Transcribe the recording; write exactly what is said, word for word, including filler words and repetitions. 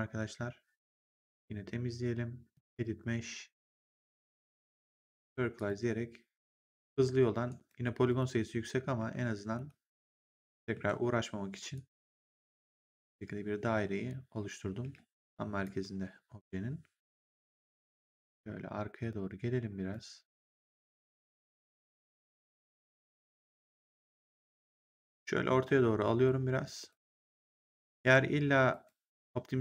arkadaşlar. Yine temizleyelim. Edit Mesh. Circleize diyerek hızlı yoldan, yine poligon sayısı yüksek ama en azından tekrar uğraşmamak için bu şekilde bir daireyi oluşturdum. Tam merkezinde objenin. Şöyle arkaya doğru gelelim biraz. Şöyle ortaya doğru alıyorum biraz. Eğer illa optimize